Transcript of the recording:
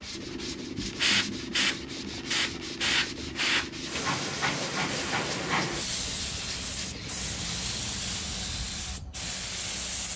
(no speech)